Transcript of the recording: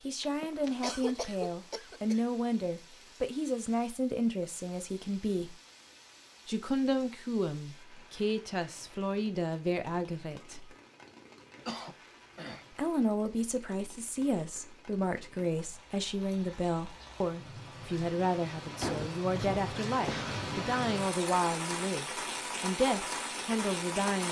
He's shy and unhappy and pale, and no wonder, but he's as nice and interesting as he can be. Jucundum quum, caetas Florida ver ageret. Eleanor will be surprised to see us, remarked Grace as she rang the bell. Or, if you had rather have it so, you are dead after life, the dying all the while you live, and death handles the dying